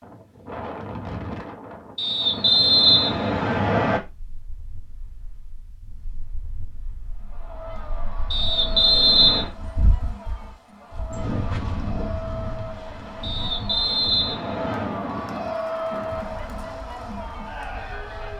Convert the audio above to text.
(no speech)